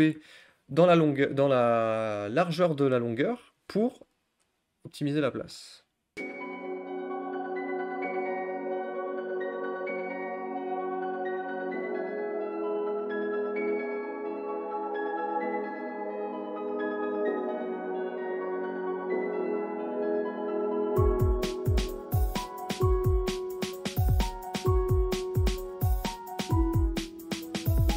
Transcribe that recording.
dans la largeur de la longueur pour optimiser la place.